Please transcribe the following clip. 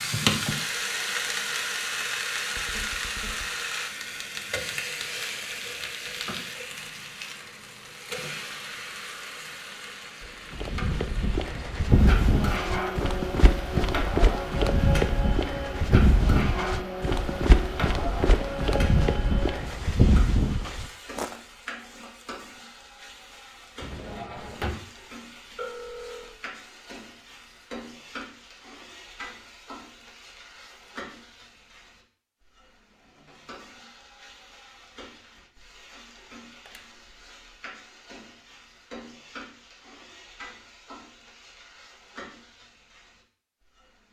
(no speech)